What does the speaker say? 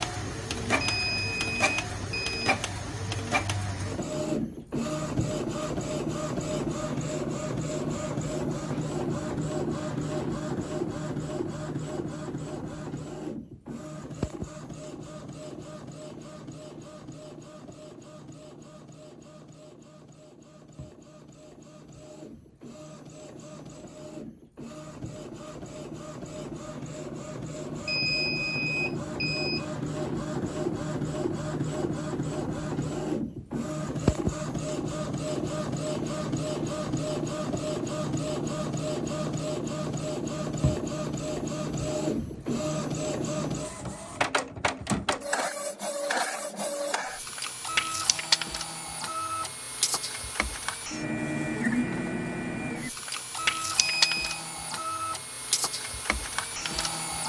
(no speech)